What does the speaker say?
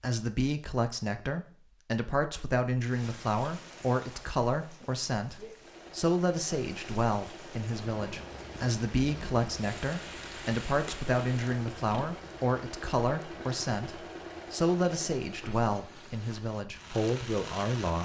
As the bee collects nectar and departs without injuring the flower, or its color or scent, so let a sage dwell in his village. As the bee collects nectar and departs without injuring the flower, or its color or scent, so let a sage dwell in his village. Hold will our law